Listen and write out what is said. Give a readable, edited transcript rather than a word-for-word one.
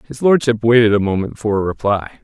His lordship waited a moment for a reply.